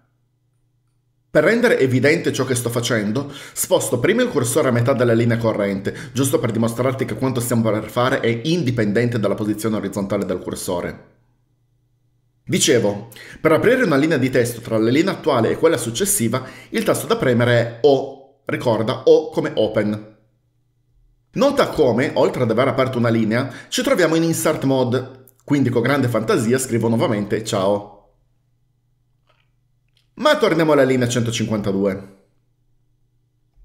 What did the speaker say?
Per rendere evidente ciò che sto facendo, sposto prima il cursore a metà della linea corrente, giusto per dimostrarti che quanto stiamo per fare è indipendente dalla posizione orizzontale del cursore. Dicevo, per aprire una linea di testo tra la linea attuale e quella successiva, il tasto da premere è O, ricorda O come Open. Nota come, oltre ad aver aperto una linea, ci troviamo in Insert Mode, quindi con grande fantasia scrivo nuovamente Ciao. Ma torniamo alla linea 152.